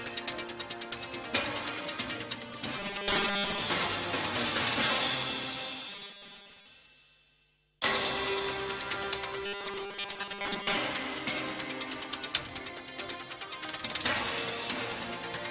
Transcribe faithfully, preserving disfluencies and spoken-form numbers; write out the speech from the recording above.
(no speech)